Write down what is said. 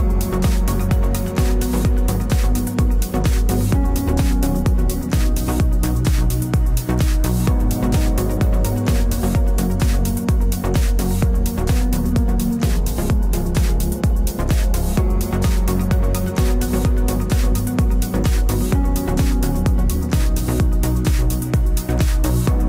(no speech)